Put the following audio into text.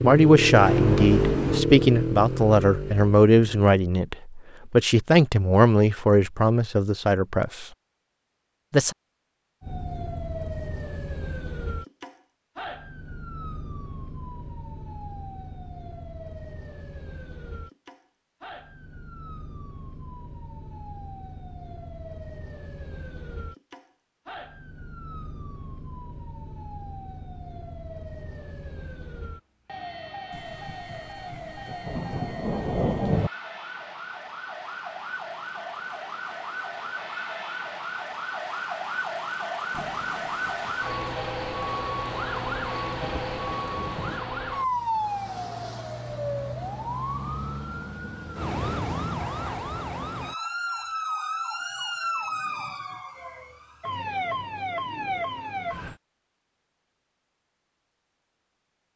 Marty was shy, indeed, speaking about the letter and her motives in writing it, but she thanked him warmly for his promise of the cider press.